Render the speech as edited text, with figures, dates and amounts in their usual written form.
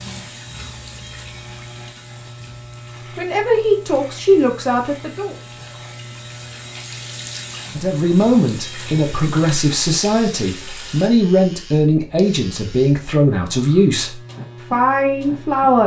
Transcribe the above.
Whenever he talks, she looks out at the door. At every moment, in a progressive society, many rent-earning agents are being thrown out of use. A fine flower